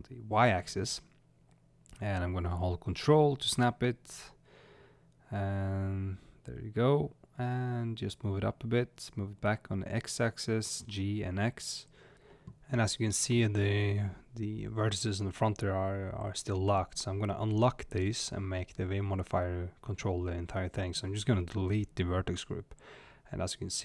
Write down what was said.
the y-axis, and I'm going to hold Control to snap it, and there you go, and just move it up a bit, move it back on the x-axis, G and X, and as you can see, the vertices in the front there are still locked, so I'm going to unlock these and make the wave modifier control the entire thing. So I'm just going to delete the vertex group, and as you can see,